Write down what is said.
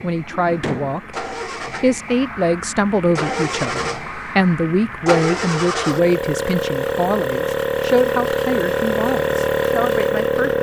When he tried to walk, his 8 legs stumbled over each other, and the weak way in which he waved his pinching forelegs showed how tired he was. Celebrate my birthday.